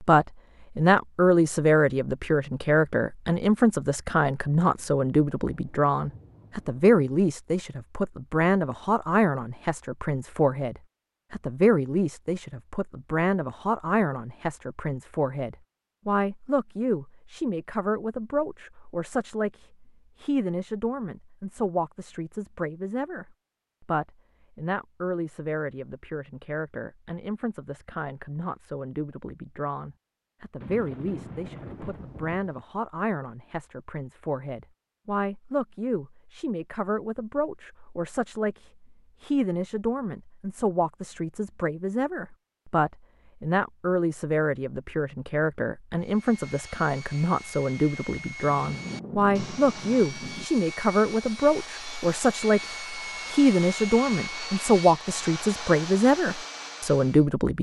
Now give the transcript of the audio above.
But, in that early severity of the Puritan character, an inference of this kind could not so indubitably be drawn. At the very least, they should have put the brand of a hot iron on Hester Prynne's forehead. At the very least, they should have put the brand of a hot iron on Hester Prynne's forehead. Why, look you, she may cover it with a brooch, or such like heathenish adornment, and so walk the streets as brave as ever. But, in that early severity of the Puritan character, an inference of this kind could not so indubitably be drawn. At the very least, they should have put the brand of a hot iron on Hester Prynne's forehead. Why, look you, she may cover it with a brooch, or such like heathenish adornment, and so walk the streets as brave as ever. But, in that early severity of the Puritan character, an inference of this kind could not so indubitably be drawn. Why, look you, she may cover it with a brooch, or such like heathenish adornment, and so walk the streets as brave as ever. So indubitably be